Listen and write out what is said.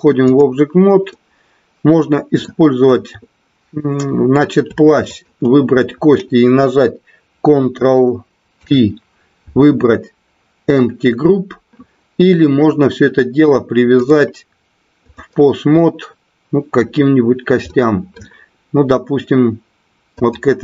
Входим в Object Mode. Можно использовать, значит, плащ, выбрать кости и нажать Ctrl-T, выбрать Empty Group. Или можно все это дело привязать в Pose Mode, ну, к каким-нибудь костям. Ну, допустим, вот к этой